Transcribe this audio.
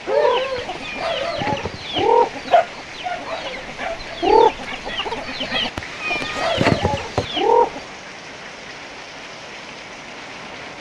(no speech)